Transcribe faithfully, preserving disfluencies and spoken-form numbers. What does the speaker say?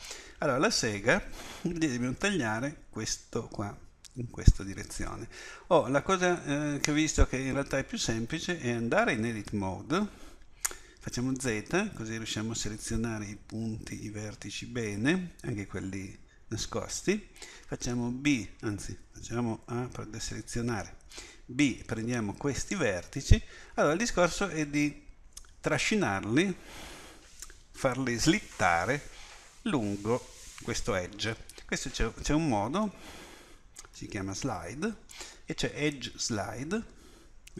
Allora la sega deve montagnare questo qua, in questa direzione. Oh, la cosa eh, che ho visto che in realtà è più semplice è andare in Edit Mode, facciamo Z, così riusciamo a selezionare i punti, i vertici bene, anche quelli nascosti. Facciamo B, anzi facciamo A per deselezionare, B, prendiamo questi vertici. Allora il discorso è di trascinarli, farli slittare lungo questo edge. Questo c'è un modo, si chiama slide, e c'è edge slide,